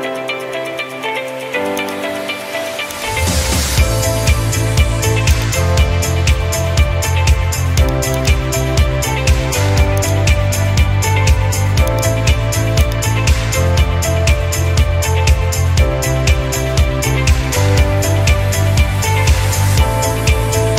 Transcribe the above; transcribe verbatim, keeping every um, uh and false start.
(no speech)